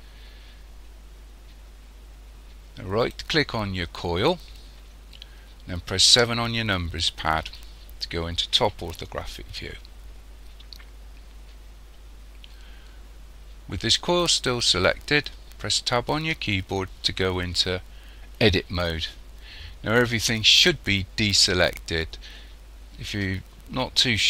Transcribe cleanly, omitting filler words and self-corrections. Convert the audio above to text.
Right click on your coil, then press 7 on your numbers pad to go into top orthographic view. With this coil still selected, press tab on your keyboard to go into edit mode. Now everything should be deselected. If you're not too sure